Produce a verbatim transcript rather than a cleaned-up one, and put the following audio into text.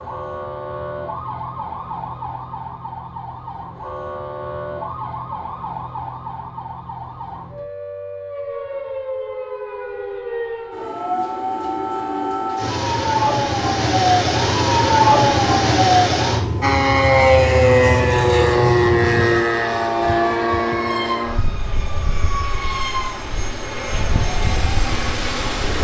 (no speech)